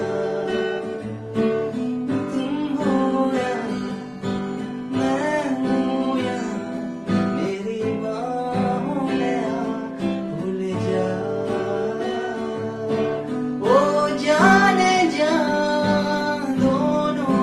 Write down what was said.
(no speech)